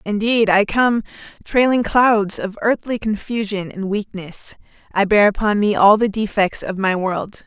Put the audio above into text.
Indeed, I come trailing clouds of earthly confusion and weakness. I bear upon me all the defects of my world.